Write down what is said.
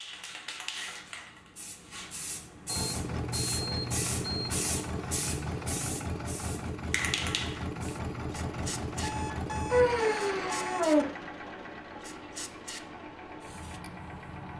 (no speech)